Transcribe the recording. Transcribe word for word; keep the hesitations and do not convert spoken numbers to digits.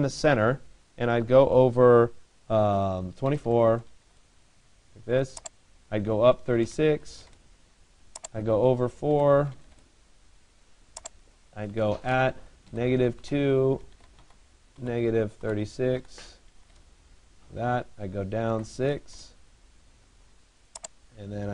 the center, and I'd go over um, twenty-four, like this. I'd go up thirty-six. I'd go over four. I'd go at negative two, negative thirty-six. That. I'd go down six. And then